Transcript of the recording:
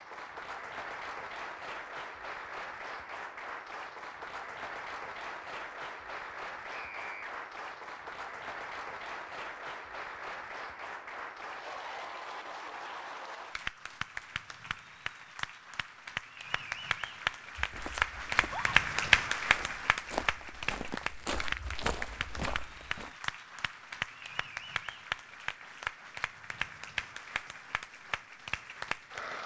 (no speech)